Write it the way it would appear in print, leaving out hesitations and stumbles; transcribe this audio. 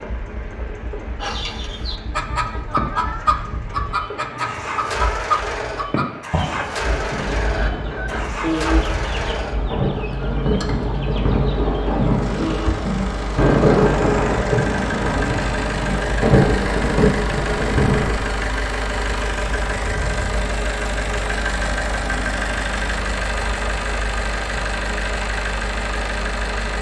(no speech)